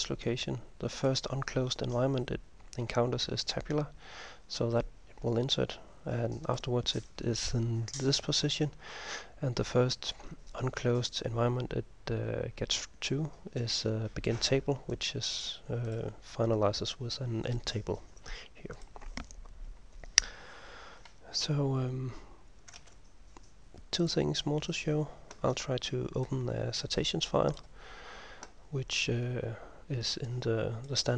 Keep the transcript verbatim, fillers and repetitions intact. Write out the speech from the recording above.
location. The first unclosed environment it encounters is tabular, so that it will insert, and afterwards it is in this position, and the first unclosed environment it uh, gets to is uh, begin table, which is uh, finalizes with an end table here. So um, two things more to show. I'll try to open a citations file, which uh, is in the, the standard